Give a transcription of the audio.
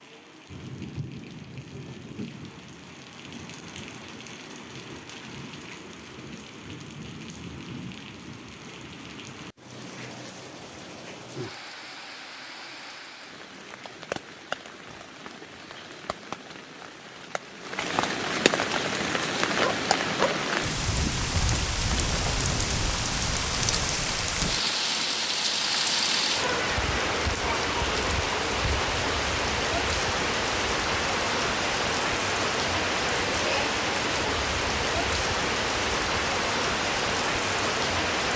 (no speech)